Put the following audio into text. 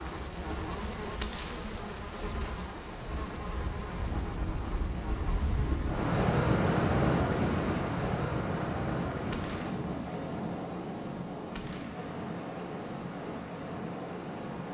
(no speech)